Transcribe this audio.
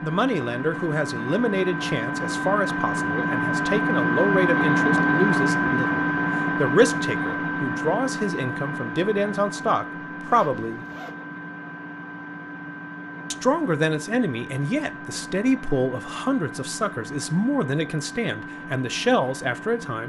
The moneylender who has eliminated chance as far as possible and has taken a low rate of interest loses little. The risk taker who draws his income from dividends on stock probably stronger than its enemy, and yet the steady pull of hundreds of suckers is more than it can stand, and the shells, after a time,